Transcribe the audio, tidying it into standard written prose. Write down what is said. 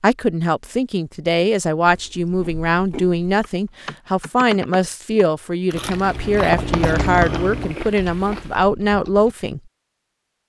I couldn't help thinking today, as I watched you moving round doing nothing, how fine it must feel for you to come up here after your hard work and put in a month of out-and-out loafing.